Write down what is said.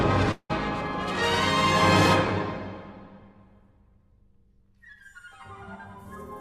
(no speech)